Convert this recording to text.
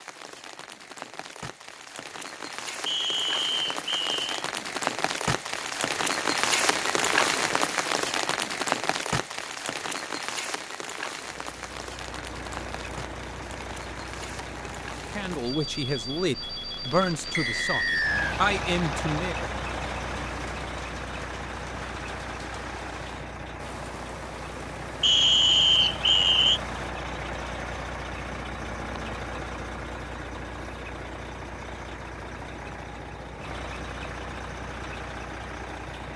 Candle which he has lit burns to the socket. I am to live.